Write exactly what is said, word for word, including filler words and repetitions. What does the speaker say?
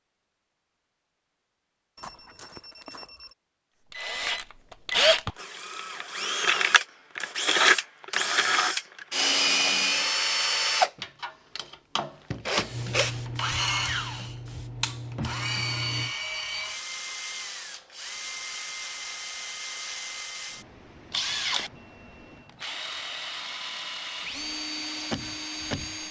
(no speech)